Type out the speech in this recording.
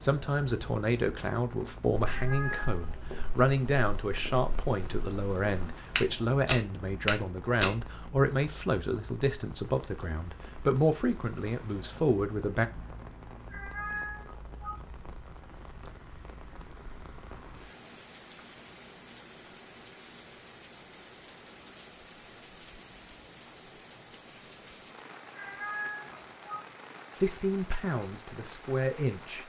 Sometimes a tornado cloud will form a hanging cone, running down to a sharp point at the lower end, which lower end may drag on the ground, or it may float a little distance above the ground, but more frequently it moves forward with a £15 to the square inch.